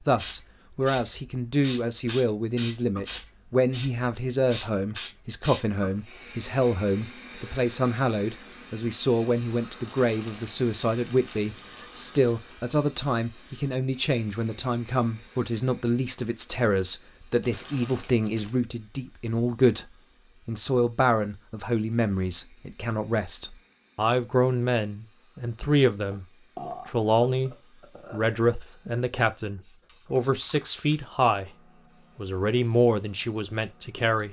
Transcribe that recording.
Thus, whereas he can do as he will within his limit, when he have his earth home, his coffin home, his hell home, the place unhallowed, as we saw when he went to the grave of the suicide at Whitby, still at other time he can only change when the time come, for it is not the least of its terrors that this evil thing is rooted deep in all good. In soil barren of holy memories it cannot rest. 5 grown men, and 3 of them, Trelawney, Redruth, and the captain, over 6 feet high, was already more than she was meant to carry.